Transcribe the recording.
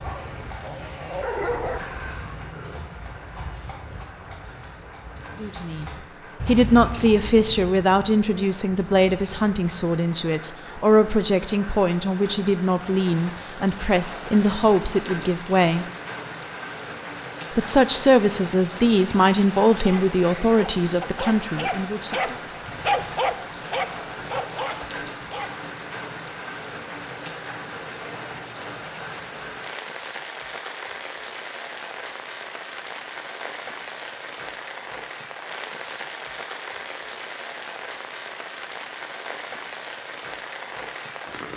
He did not see a fissure without introducing the blade of his hunting sword into it, or a projecting point on which he did not lean and press in the hopes it would give way. But such services as these might involve him with the authorities of the country in which he...